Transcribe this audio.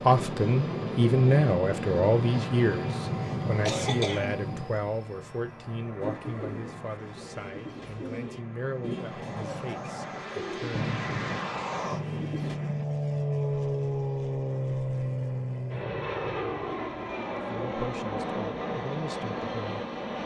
Often, even now, after all these years, when I see a lad of 12 or 14 walking by his father's side and glancing merrily up in his face, I turn. The portion is to administer to him